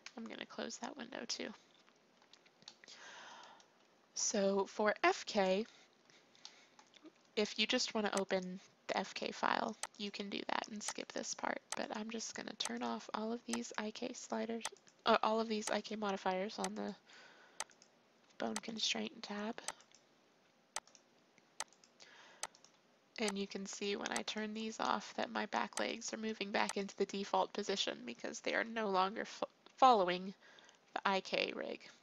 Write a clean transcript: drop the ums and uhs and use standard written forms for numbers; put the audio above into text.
I'm going to close that window too. So for FK, if you just want to open the FK file, you can do that and skip this part, but I'm just going to turn off all of these IK sliders, all of these IK modifiers on the bone constraint tab. And you can see when I turn these off that my back legs are moving back into the default position because they are no longer following the IK rig.